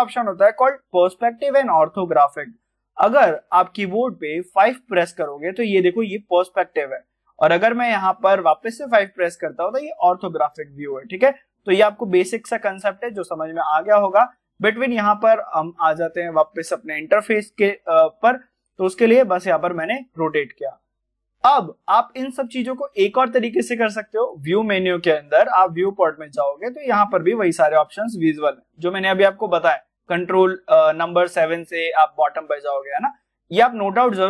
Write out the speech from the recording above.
Option होता है called perspective and orthographic. अगर आप कीबोर्ड पे 5 प्रेस करोगे तो ये देखो ये पर्सपेक्टिव है, और अगर मैं यहाँ पर वापस से 5 प्रेस करता हूँ तो ये ऑर्थोग्राफिक व्यू है। ठीक है, तो ये आपको बेसिक सा कंसेप्ट है जो समझ में आ गया होगा। बिटवीन यहाँ पर हम आ जाते हैं वापस अपने इंटरफेस के पर, तो उसके लिए बस यहाँ पर मैंने रोटेट किया। अब आप इन सब चीजों को एक और तरीके से कर सकते हो। व्यू मेन्यू के अंदर आप व्यू पोर्ट में जाओगे तो यहाँ पर भी वही सारे ऑप्शंस विजुअल है जो मैंने अभी आपको बताया। कंट्रोल नंबर 7 से आप बॉटम पर जाओगे, है ना। ये आप नोट आउट जरूर